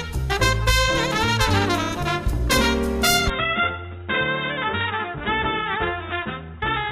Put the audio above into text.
(no speech)